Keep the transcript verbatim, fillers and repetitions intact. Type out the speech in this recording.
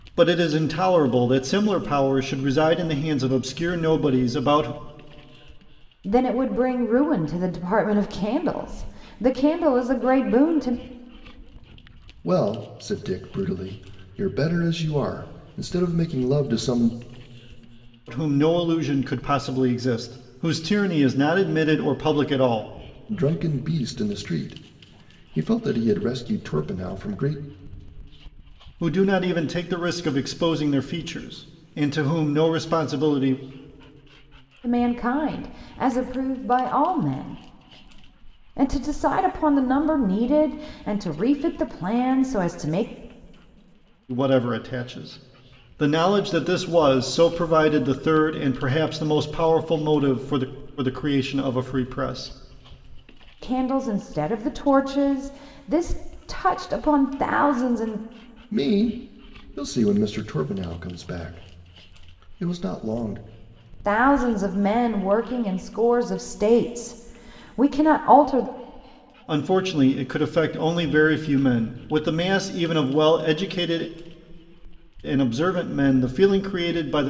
But it is intolerable that similar power should reside in the hands of obscure nobodies about... Then it would bring ruin to the Department of Candles. The candle is a great boon to... Well, said Dick brutally, you're better as you are, instead of making love to some... whom no illusion could possibly exist, whose tyranny is not admitted or public at all. Drunken beast in the street. He felt that he had rescued Torpenhow from great... who do not even take the risk of exposing their features, and to whom no responsibility... to mankind, as approved by all men. And to decide upon the number needed, and to refit the plan so as to make... whatever attaches. The knowledge that this was so provided the third and perhaps the most powerful motive for the, for the creation of a free press. Candles instead of the torches, this touched upon thousands and... Me? You'll see when Mister Torpenhow comes back. It was not long. Thousands of men working in scores of states. We cannot alter... Unfortunately, it could affect only very few men. With the mass even of well-educated and observant men, the feeling created by the